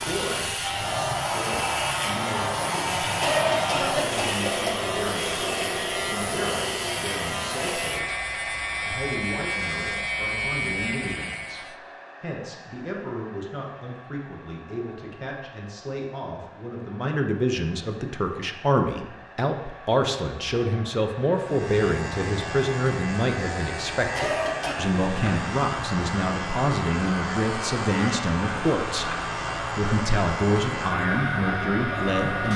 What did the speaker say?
Hence, the emperor was not unfrequently able to catch and slay off one of the minor divisions of the Turkish army. Alp Arslan showed himself more forbearing to his prisoner than might have been expected. In volcanic rocks and is now depositing in the rifts of veined stone of quartz, with metallic ores of iron, mercury, lead, and